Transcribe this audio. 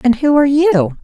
And who are you?